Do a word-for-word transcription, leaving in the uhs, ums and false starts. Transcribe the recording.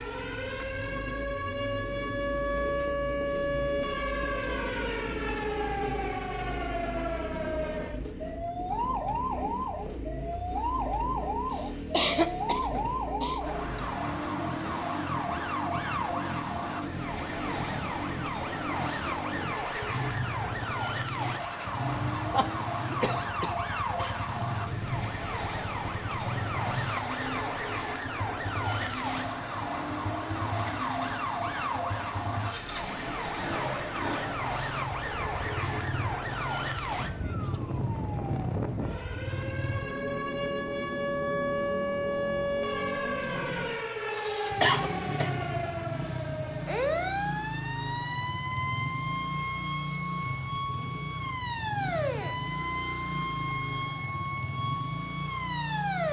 (no speech)